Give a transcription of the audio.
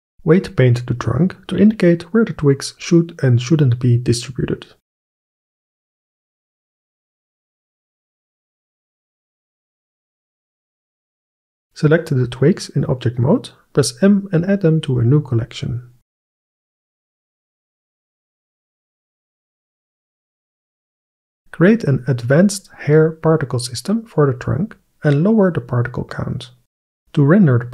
Weight paint the trunk to indicate where the twigs should and shouldn't be distributed. Select the twigs in object mode, press M and add them to a new collection. Create an advanced hair particle system for the trunk and lower the particle count. To render the